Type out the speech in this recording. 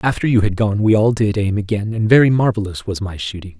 After you had gone, we all did aim again, and very marvelous was my shooting.